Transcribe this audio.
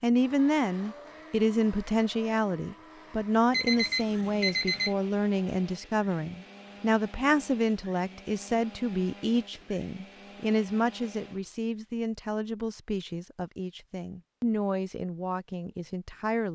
And even then, it is in potentiality, but not in the same way as before learning and discovering. Now the passive intellect is said to be each thing, inasmuch as it receives the intelligible species of each thing. Noise in walking is entirely